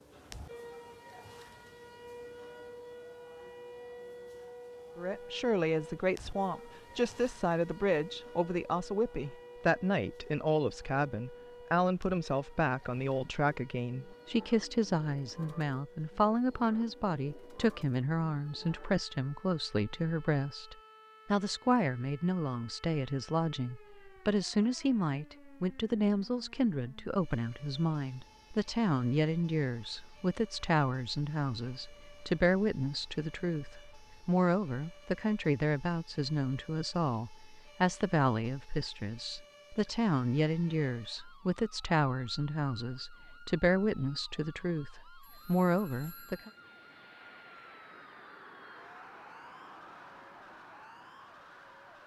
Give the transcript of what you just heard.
Shirley is the great swamp, just this side of the bridge, over the Ossawippi. That night, in Olaf's cabin, Alan put himself back on the old track again. She kissed his eyes and mouth, and falling upon his body, took him in her arms and pressed him closely to her breast. Now the squire made no long stay at his lodging, but as soon as he might, went to the damsel's kindred to open out his mind. The town yet endures, with its towers and houses, to bear witness to the truth. Moreover, the country thereabouts is known to us all, as the valley of Pistris. The town yet endures, with its towers and houses, to bear witness to the truth. Moreover, the